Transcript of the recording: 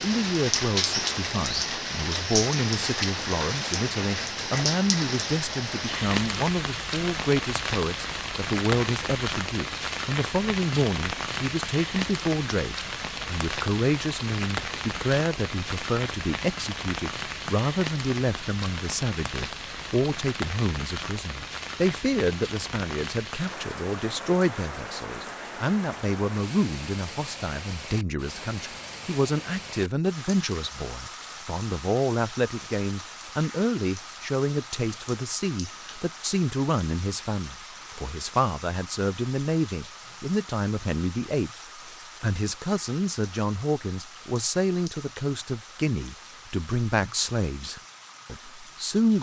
In the year 1265, there was born in the city of Florence, in Italy, a man who was destined to become one of the 4 greatest poets that the world has ever produced. On the following morning he was taken before Drake, and with courageous mien declared that he preferred to be executed rather than be left among the savages or taken home as a prisoner. They feared that the Spaniards had captured or destroyed their vessels, and that they were marooned in a hostile and dangerous country. He was an active and adventurous boy, fond of all athletic games, and early showing a taste for the sea that seemed to run in his family, for his father had served in the Navy in the time of Henry VIII, and his cousin, Sir John Hawkins, was sailing to the coast of Guinea to bring back slaves. Soon